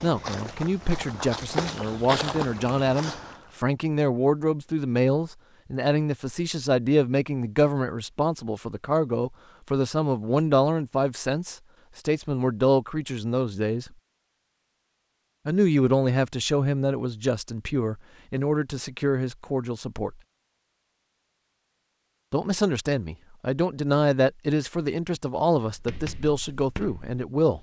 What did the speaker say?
No, Colonel, can you picture Jefferson, or Washington, or John Adams franking their wardrobes through the mails and adding the facetious idea of making the government responsible for the cargo for the sum of $1.05? Statesmen were dull creatures in those days. I knew you would only have to show him that it was just and pure in order to secure his cordial support. Don't misunderstand me. I don't deny that it is for the interest of all of us that this bill should go through, and it will.